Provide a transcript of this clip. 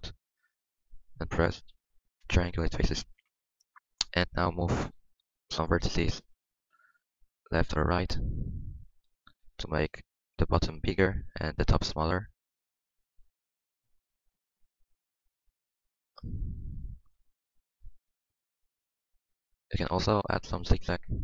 left and press triangulate faces. And now move some vertices left or right to make the bottom bigger and the top smaller. You can also add some zigzag